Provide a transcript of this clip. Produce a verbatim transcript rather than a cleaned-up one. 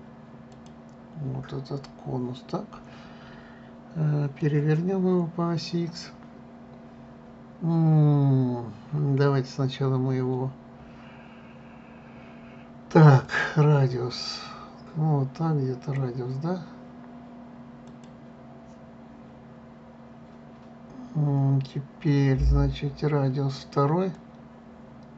Вот этот конус. Так. Перевернем его по оси Х. Давайте сначала мы его... Так, радиус. Вот так где-то радиус, да? Теперь, значит, радиус второй.